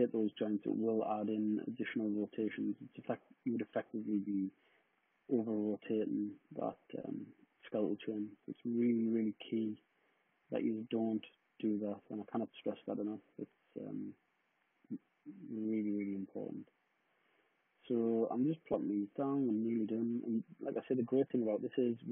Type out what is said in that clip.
hit those joints, it will add in additional rotations. You would effectively be over-rotating that skeletal chain. It's really, really key that you don't do that, and I cannot stress that enough. It's really, really important. So I'm just plotting these down. I'm nearly done. And like I said, the great thing about this is